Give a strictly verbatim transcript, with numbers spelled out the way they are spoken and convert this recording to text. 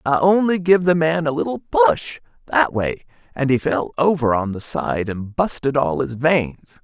I only give the man a little push, that way, and he fell over on the side and busted all his veins.